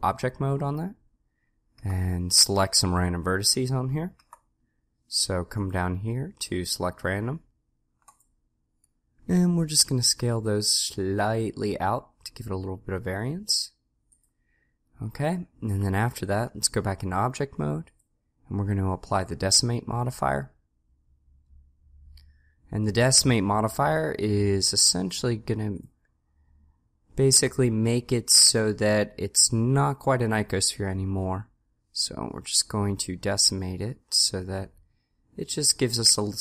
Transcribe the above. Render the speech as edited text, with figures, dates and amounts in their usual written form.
object mode on that and select some random vertices on here. So come down here to select random, and we're just going to scale those slightly out to give it a little bit of variance. Okay, and then after that, let's go back into object mode, and we're going to apply the decimate modifier. And the decimate modifier is essentially going to basically make it so that it's not quite an icosphere anymore. So we're just going to decimate it so that it just gives us a